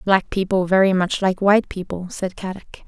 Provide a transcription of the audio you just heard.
Black people very much like white people, said Caddock.